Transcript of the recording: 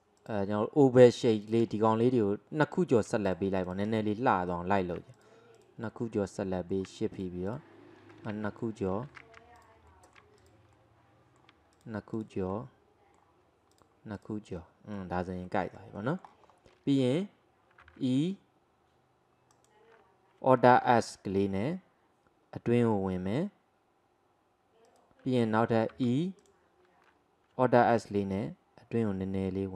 ကျွန်တော် over shade လေးဒီကောင်လေးတွေကိုနှစ်ခုကျော်ဆက်လက်ပေးလိုက်ပါနည်းနည်းလေးလှသွားအောင်လိုက်လို့နှစ်ခုကျော်ဆက်လက်ပေး shift ပြီးတော့နှစ်ခုကျော်ဒါဆိုရင်ကြိုက်သွားပြီပေါ့နော်ပြီးရင် e order s ကလေးနဲ့အတွင်းကိုဝင်မယ်ပြီးရင်နောက်ထပ် e order s လေးနဲ့အတွင်းကိုနည်းနည်းလေး